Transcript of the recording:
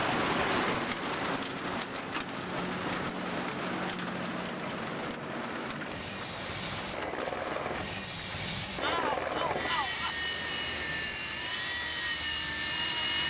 (no speech)